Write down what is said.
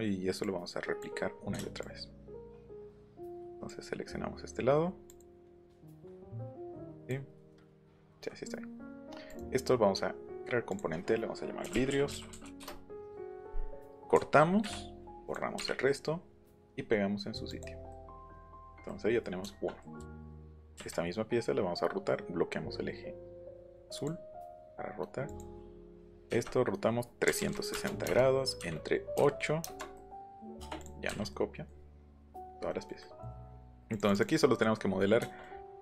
Y eso lo vamos a replicar una y otra vez. Entonces seleccionamos este lado. ¿Sí? Ya, así está bien. Esto vamos a crear componente, le vamos a llamar vidrios. Cortamos, borramos el resto y pegamos en su sitio. Entonces ya tenemos uno. Esta misma pieza le vamos a rotar, bloqueamos el eje azul para rotar. Esto rotamos 360 grados entre 8. Ya nos copia todas las piezas. Entonces aquí solo tenemos que modelar